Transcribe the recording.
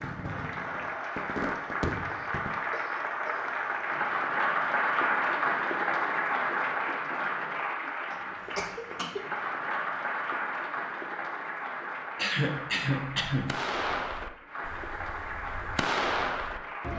(no speech)